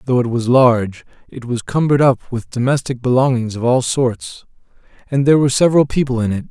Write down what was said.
Though it was large, it was cumbered up with domestic belongings of all sorts, and there were several people in it,